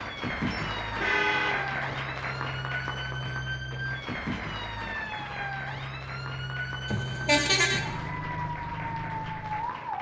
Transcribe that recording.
(no speech)